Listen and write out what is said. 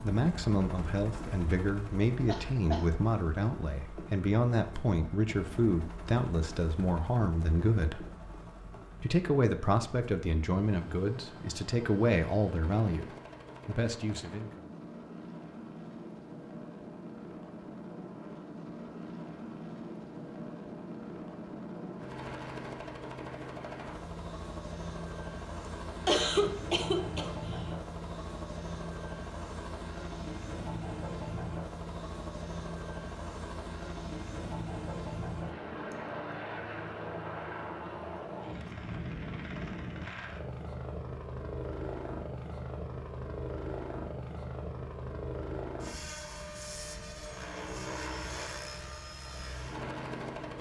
The maximum of health and vigor may be attained with moderate outlay, and beyond that point, richer food doubtless does more harm than good. To take away the prospect of the enjoyment of goods is to take away all their value. The best use of income.